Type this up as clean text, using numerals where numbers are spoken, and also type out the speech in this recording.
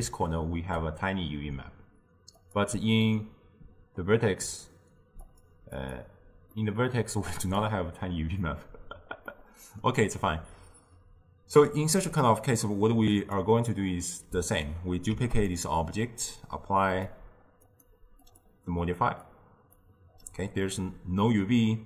this corner we have a tiny UV map, but in the vertex we do not have a tiny UV map. Okay, it's fine. So in such a kind of case, what we are going to do is the same. We duplicate this object, apply the modify. Okay, there's no UV,